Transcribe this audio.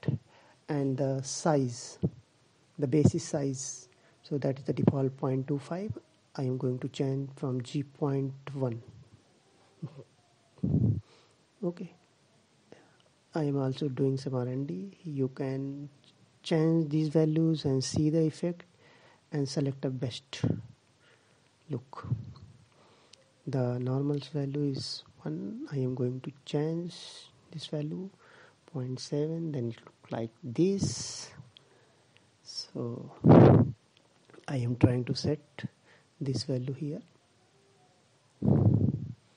and the size, the basis size, so that is the default 0.25. I am going to change from G.1. Okay, I am also doing some R&D. You can change these values and see the effect and select the best. Look, the normal's value is 1. I am going to change this value 0.7, then it looks like this. So I am trying to set this value here.